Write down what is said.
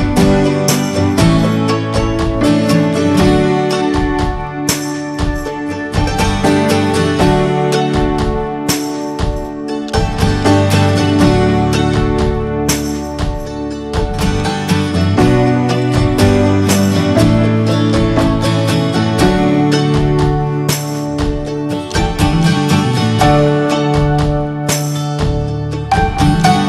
(no speech)